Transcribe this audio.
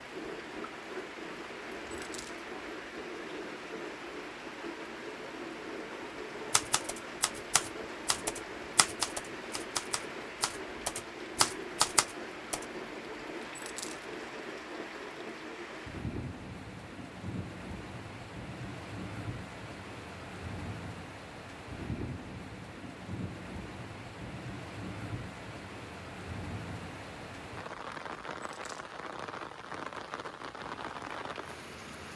(no speech)